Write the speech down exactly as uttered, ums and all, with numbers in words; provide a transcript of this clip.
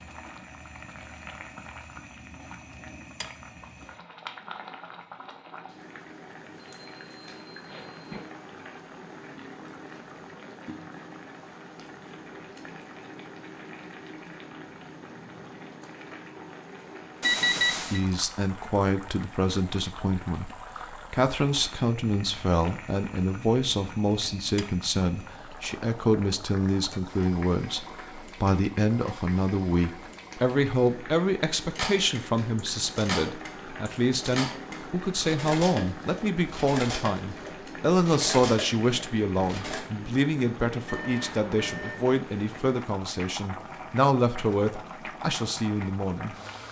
Ease and quiet to the present disappointment. Catherine's countenance fell, and in a voice of most sincere concern, she echoed Miss Tinley's concluding words. By the end of another week, every hope, every expectation from him suspended. At least, and who could say how long? Let me be called in time. Elinor saw that she wished to be alone, and believing it better for each that they should avoid any further conversation, now left her with, "I shall see you in the morning."